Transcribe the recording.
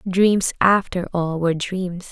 Dreams, after all, were dreams.